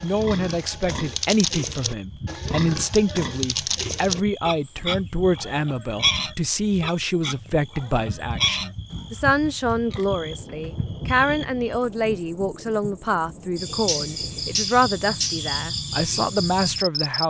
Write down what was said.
No one had expected anything from him, and instinctively, every eye turned towards Amabel to see how she was affected by his action. The sun shone gloriously. Karen and the old lady walked along the path through the corn. It was rather dusty there. I saw the master of the house